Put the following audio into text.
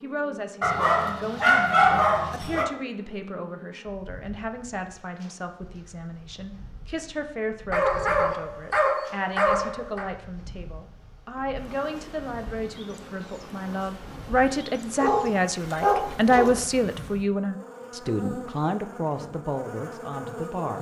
He rose as he spoke, and going to the window, appeared to read the paper over her shoulder, and having satisfied himself with the examination, kissed her fair throat as he bent over it, adding, as he took a light from the table, "I am going to the library to look for a book, my love. Write it exactly as you like, and I will seal it for you when a student climbed across the boulders onto the barge.